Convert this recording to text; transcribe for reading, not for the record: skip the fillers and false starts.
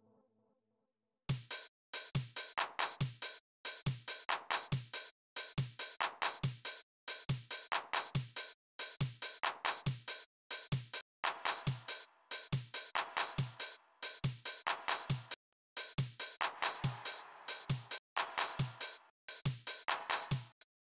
(no speech)